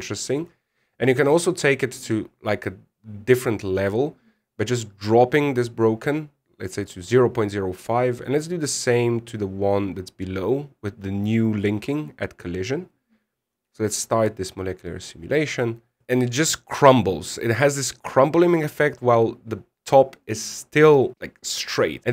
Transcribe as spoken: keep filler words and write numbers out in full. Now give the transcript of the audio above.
interesting. And you can also take it to like a different level by just dropping this broken, let's say to zero point zero five, and let's do the same to the one that's below with the new linking at collision. So let's start this molecular simulation, and it just crumbles. It has this crumbling effect while the top is still like straight. And